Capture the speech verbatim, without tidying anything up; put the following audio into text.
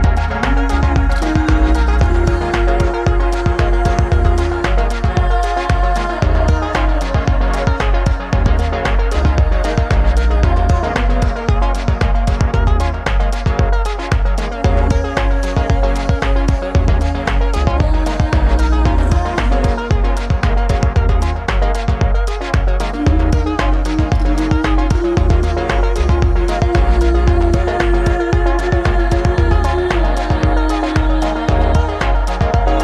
(no speech)